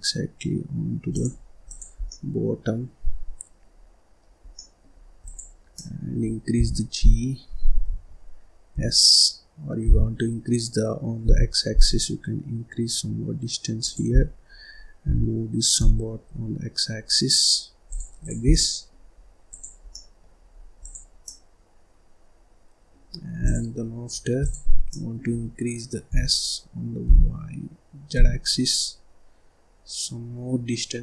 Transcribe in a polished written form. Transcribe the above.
exactly onto the bottom and increase the G, S, or you want to increase the on the x-axis, you can increase somewhat distance here and move this somewhat on the x-axis like this. And the master, you want to increase the S on the Y, Z axis some more distance.